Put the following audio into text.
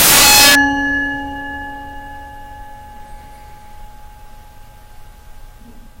(no speech)